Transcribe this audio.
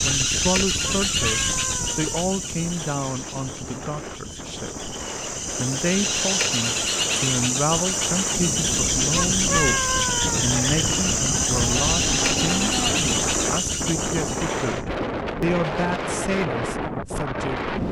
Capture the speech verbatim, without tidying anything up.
When the swallows heard this, they all came down onto the doctor's ship, and they taught him to unravel some pieces of long rope and make them into a large thin piece as quickly as he could. They are bad sailors, said Jake.